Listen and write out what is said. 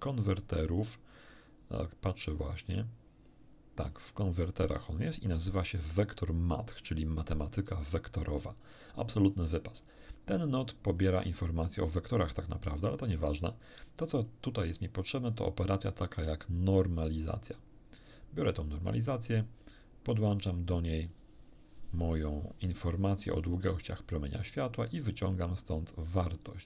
konwerterów. Patrzę właśnie. Tak, w konwerterach on jest i nazywa się Vector Math, czyli matematyka wektorowa. Absolutny wypas. Ten node pobiera informacje o wektorach tak naprawdę, ale to nieważne. To, co tutaj jest mi potrzebne, to operacja taka jak normalizacja. Biorę tą normalizację, podłączam do niej moją informację o długościach promienia światła i wyciągam stąd wartość.